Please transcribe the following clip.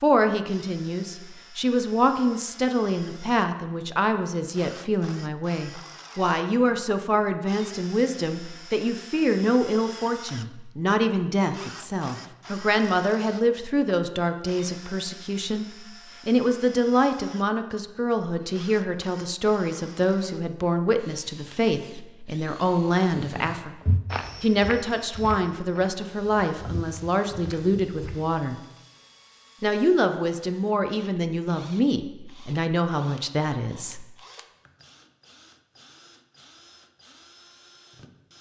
For, he continues, she was walking steadily in the path in which I was as yet feeling my way. Why, you are so far advanced in wisdom that you fear no ill fortune, not even death itself. Her grandmother had lived through those dark days of persecution, and it was the delight of Monica's girlhood to hear her tell the stories of those who had borne witness to the faith in their own land of Africa. She never touched wine for the rest of her life unless largely diluted with water. Now you love wisdom more even than you love me, and I know how much that is.